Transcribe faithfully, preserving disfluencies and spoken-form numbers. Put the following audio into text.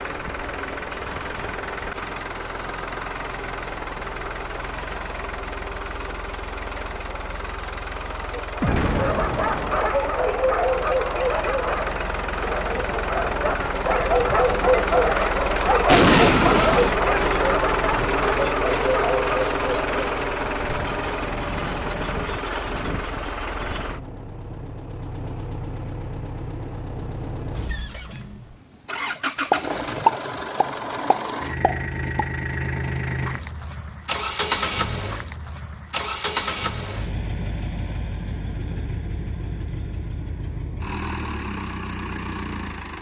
(no speech)